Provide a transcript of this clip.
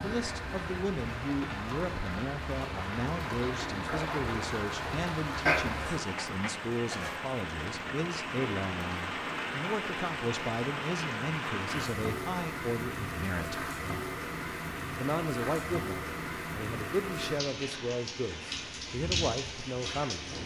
The list of the women who in Europe and America are now engaged in physical research and in teaching physics in schools and colleges is a long one. And the work accomplished by them is in many cases of a high order of merit. Kanan was a white woman, and he had a goodly share of this world's goods. He had a wife with no family.